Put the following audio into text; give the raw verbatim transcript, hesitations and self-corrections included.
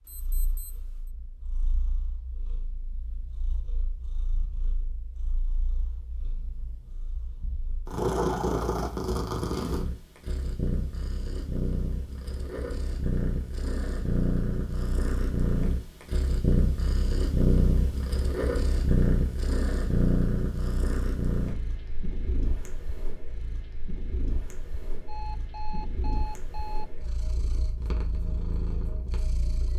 (no speech)